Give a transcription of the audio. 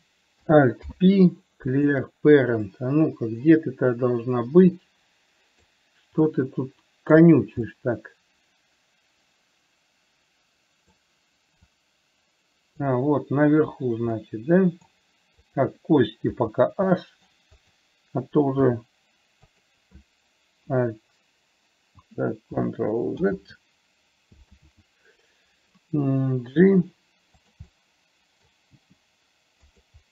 Alt-P, Clear Parent. А ну-ка, где ты-то должна быть? Что ты тут конючишь так? А, вот наверху, значит, да? Так, кости пока ас. А то уже... Так, Ctrl-Z. G.